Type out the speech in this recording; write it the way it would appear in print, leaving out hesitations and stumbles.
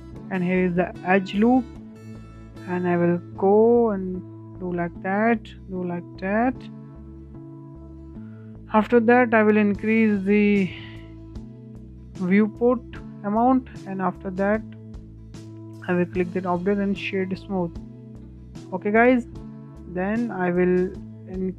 and here is the edge loop, and I will go and do like that, do like that. After that I will increase the viewport amount, and after that I will click that object and shade smooth. Okay guys, then I will